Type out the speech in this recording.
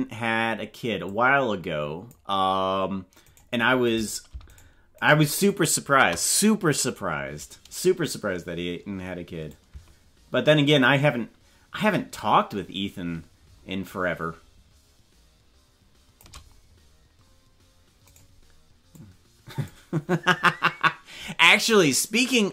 had a kid a while ago, and I was super surprised that Ethan had a kid. But then again, I haven't talked with Ethan in forever. Actually, speaking